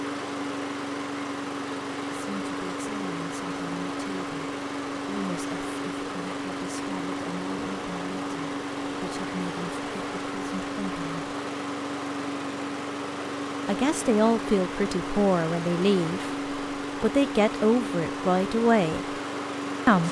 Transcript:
seemed to be examining something on the table, almost as if he had discovered a non-open letter which had made him forget the present company. I guess they all feel pretty poor when they leave, but they get over it right away.